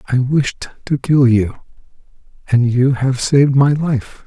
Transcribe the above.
I wished to kill you, and you have saved my life.